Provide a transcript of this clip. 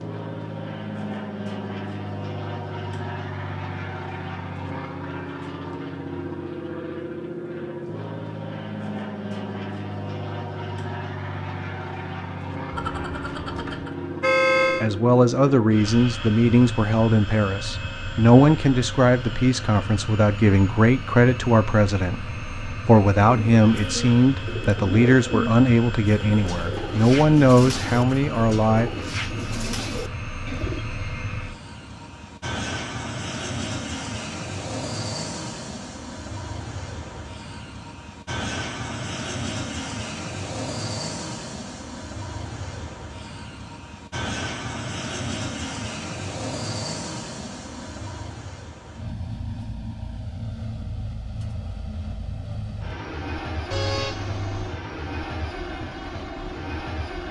As well as other reasons, the meetings were held in Paris. No one can describe the peace conference without giving great credit to our president, for without him it seemed that the leaders were unable to get anywhere. No one knows how many are alive.